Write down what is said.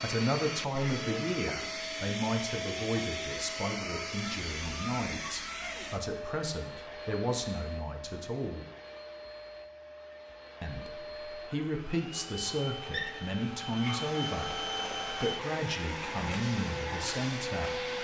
At another time of the year, they might have avoided this by walking during the night, but at present there was no night at all. And he repeats the circuit many times over, but gradually coming near the centre.